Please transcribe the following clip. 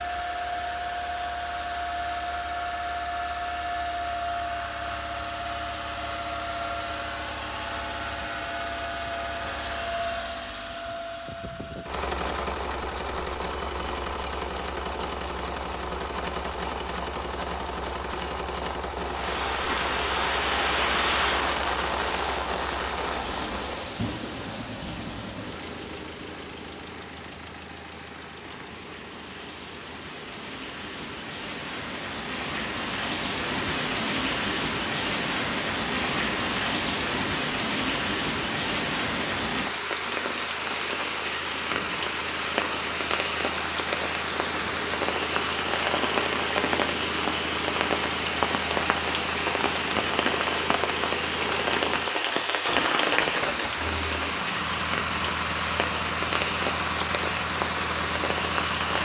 (no speech)